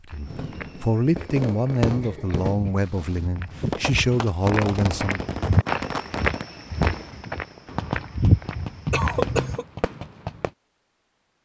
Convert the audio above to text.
For lifting one end of the long web of linen, she showed the hollow Vincent.